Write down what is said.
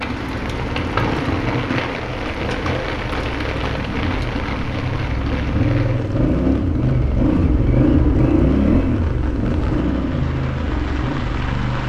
(no speech)